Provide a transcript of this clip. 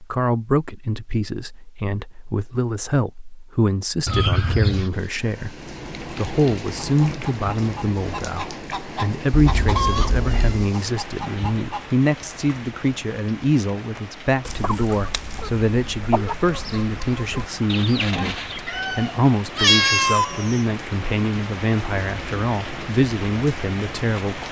Carl broke it into pieces, and, with Lilith's help, who insisted on carrying her share, the whole was soon at the bottom of the Moldau, and every trace of its ever having existed removed. He next seated the creature at an easel with its back to the door, so that it should be the first thing the painter should see when he entered, and almost believed herself the midnight companion of a vampire after all, visiting with him the terrible